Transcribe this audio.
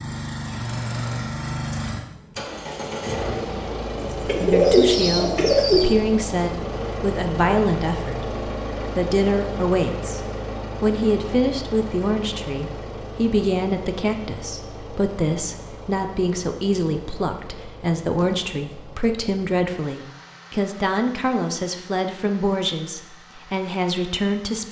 Bertuccio, appearing, said, with a violent effort, "The dinner awaits." When he had finished with the orange tree, he began at the cactus, but this, not being so easily plucked as the orange tree, pricked him dreadfully, because Don Carlos has fled from Bourges, and has returned to Spain.